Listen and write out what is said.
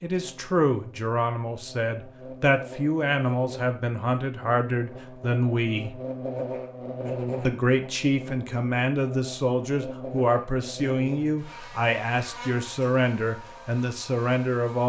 "It is true," Geronimo said, "that few animals have been hunted harder than we. The great chief in command of the soldiers who are pursuing you, I ask your surrender and the surrender of all